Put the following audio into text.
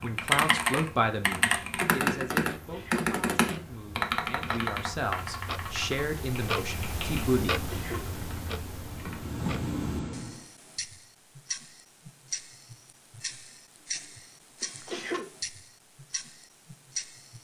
When clouds float by the moon, it is as if both the clouds, moon, and we ourselves shared in the motion. Keep Buddhi.